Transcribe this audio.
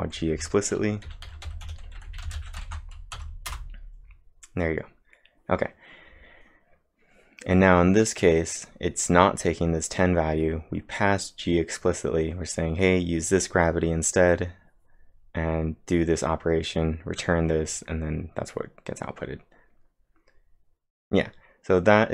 G explicitly. There you go. Okay. And now in this case, it's not taking this 10 value. We pass G explicitly. We're saying, hey, use this gravity instead and do this operation, return this, and then that's what gets outputted. Yeah, so that